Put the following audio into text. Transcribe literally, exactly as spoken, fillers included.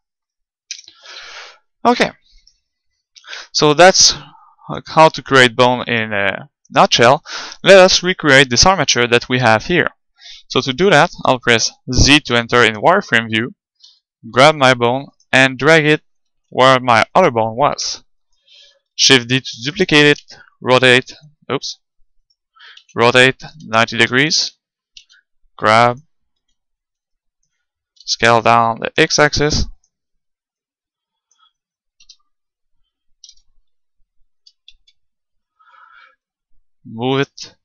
Okay, so that's how to create bone in a nutshell. Let us recreate this armature that we have here. So to do that, I'll press Z to enter in wireframe view, grab my bone and drag it where my other bone was. Shift D to duplicate it, rotate, oops, rotate ninety degrees, grab, scale down the x-axis, move it